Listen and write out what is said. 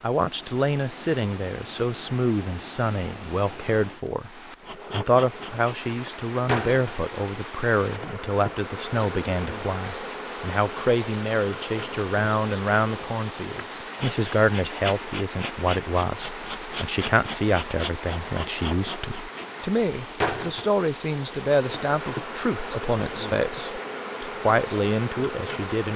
I watched Lena sitting there, so smooth and sunny, well cared for, and thought of how she used to run barefoot over the prairie until after the snow began to fly, and how Crazy Mary chased her round and round the cornfields. Mrs. Gardner's health isn't what it was, and she can't see after everything like she used to. To me, the story seems to bear the stamp of truth upon its face. Quietly into it, as she did in